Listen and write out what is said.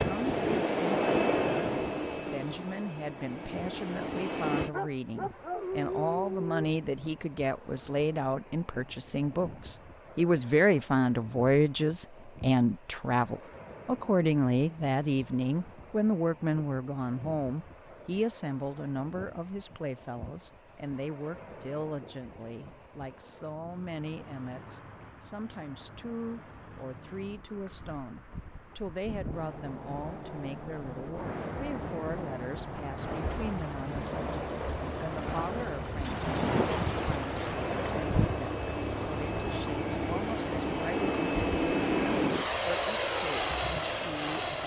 From his infancy, Benjamin had been passionately fond of reading, and all the money that he could get was laid out in purchasing books. He was very fond of voyages and travel. Accordingly, that evening, when the workmen were gone home, he assembled a number of his playfellows, and they worked diligently, like so many emmets, sometimes 2 or 3 to a stone, till they had brought them all to make their little wharf. 3 or 4 letters passed between them on the subject, when the father of Franklin began to find shutters and woodwork put into sheets almost as wide as the table itself, where each page was free of